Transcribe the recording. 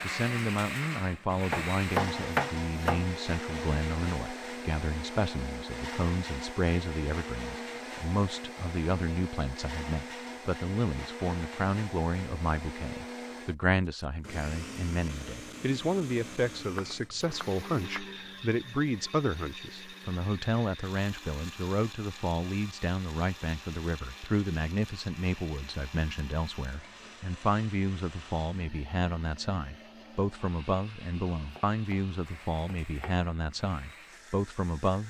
Descending the mountain, I followed the windings of the main central glen on the north, gathering specimens of the cones and sprays of the evergreens and most of the other new plants I had met. But the lilies formed the crowning glory of my bouquet, the grandest I had carried in many a day. It is one of the effects of a successful hunch that it breeds other hunches. From the hotel at the ranch village, the road to the fall leads down the right bank of the river, through the magnificent maple woods I've mentioned elsewhere, and fine views of the fall may be had on that side, both from above and below. Fine views of the fall may be had on that side, both from above